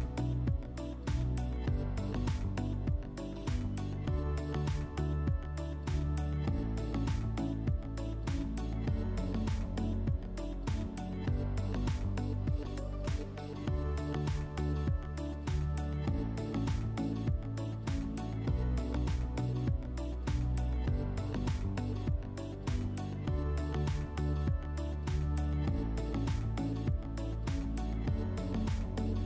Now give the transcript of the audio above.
(no speech)